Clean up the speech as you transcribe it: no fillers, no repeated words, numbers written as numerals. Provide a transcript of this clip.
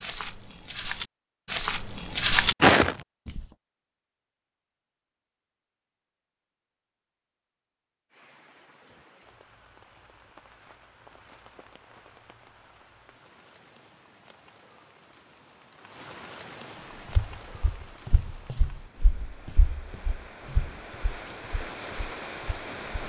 (no speech)